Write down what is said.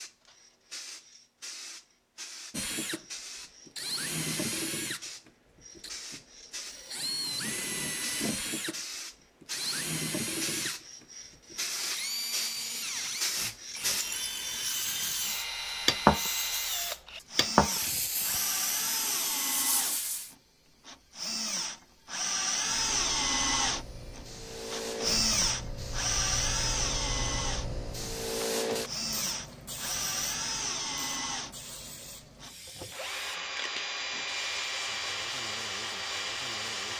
(no speech)